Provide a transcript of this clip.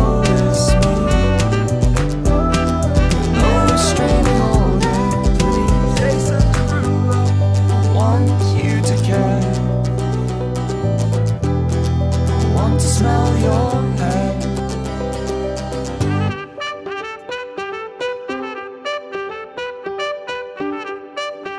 (no speech)